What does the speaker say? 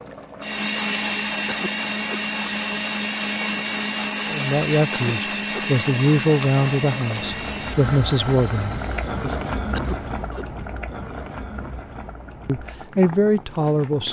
And that refuge was the usual round of the house with Mrs. Morgan. A very tolerable